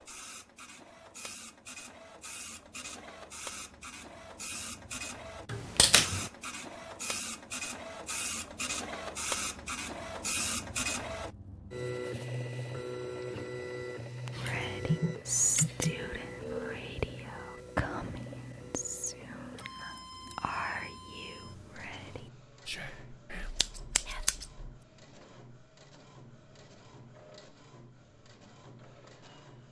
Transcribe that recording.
(no speech)